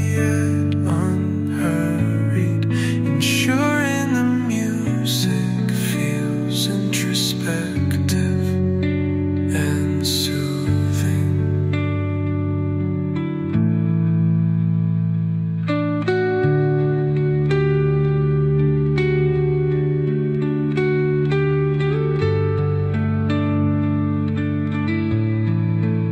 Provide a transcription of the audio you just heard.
Unhurried, ensuring the music feels introspective and soothing.